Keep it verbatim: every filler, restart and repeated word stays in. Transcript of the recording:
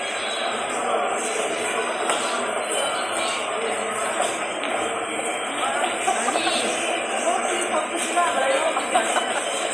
(no speech)